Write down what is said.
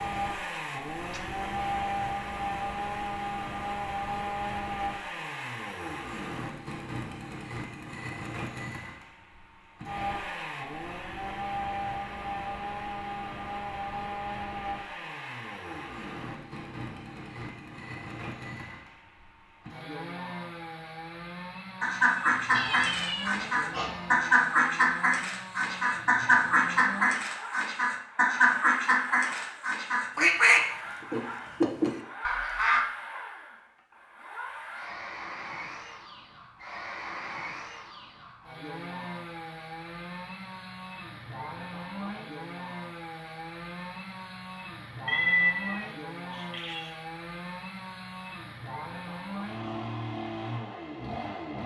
(no speech)